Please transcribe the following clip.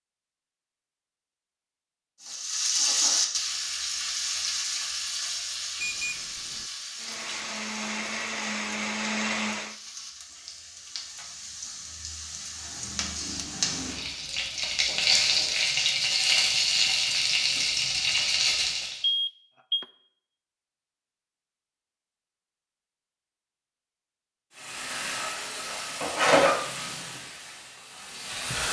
(no speech)